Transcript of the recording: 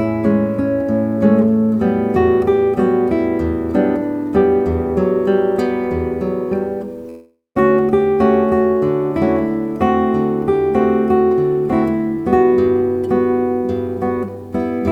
(no speech)